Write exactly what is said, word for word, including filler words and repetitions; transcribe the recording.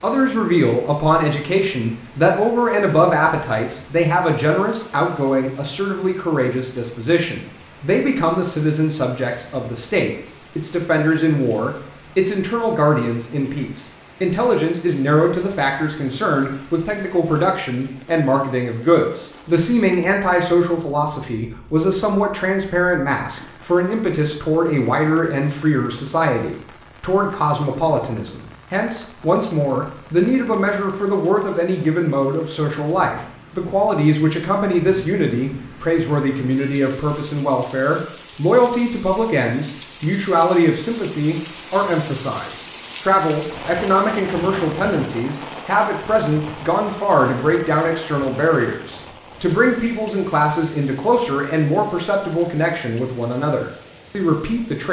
Others reveal, upon education, that over and above appetites, they have a generous, outgoing, assertively courageous disposition. They become the citizen subjects of the state, its defenders in war, its internal guardians in peace. Intelligence is narrowed to the factors concerned with technical production and marketing of goods. The seeming anti-social philosophy was a somewhat transparent mask for an impetus toward a wider and freer society, toward cosmopolitanism. Hence, once more, the need of a measure for the worth of any given mode of social life. The qualities which accompany this unity, praiseworthy community of purpose and welfare, loyalty to public ends, mutuality of sympathy, are emphasized. Travel, economic and commercial tendencies have at present gone far to break down external barriers, to bring peoples and classes into closer and more perceptible connection with one another. We repeat the